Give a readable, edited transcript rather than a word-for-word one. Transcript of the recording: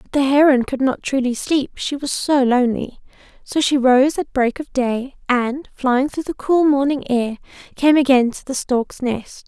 The heron could not truly sleep, she was so lonely. So she rose at break of day and, flying through the cool morning air, came again to the stork's nest.